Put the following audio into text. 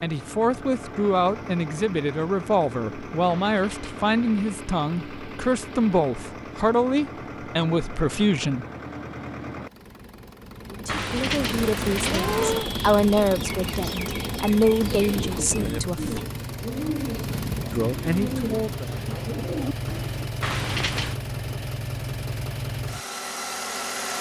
and he forthwith drew out and exhibited a revolver, while Meyerst, finding his tongue, cursed them both, heartily and with profusion. Little heed of these things. Our nerves were deadened, and no danger seemed to afflict. And he told them.